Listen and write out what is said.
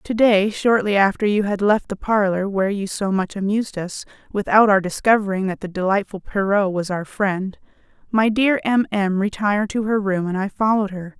Today, shortly after you had left the parlor where you so much amused us, without our discovering that the delightful Perrault was our friend, my dear M.M. retired to her room, and I followed her.